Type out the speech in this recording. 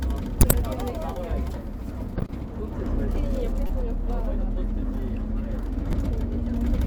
(no speech)